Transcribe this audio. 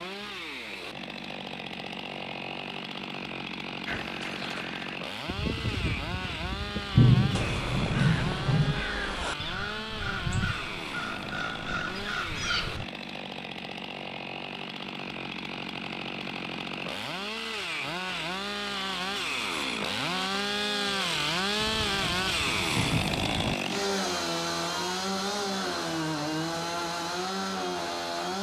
(no speech)